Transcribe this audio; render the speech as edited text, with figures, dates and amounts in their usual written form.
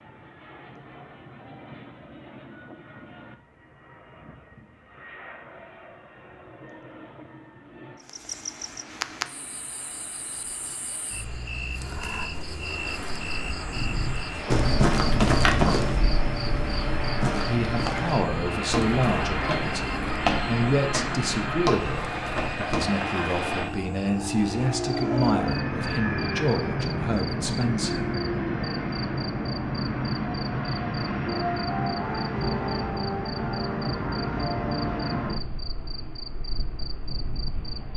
He had power over so large a property, and yet disagreeable. That his nephew Rolf had been an enthusiastic admirer of Henry George and Herbert Spencer.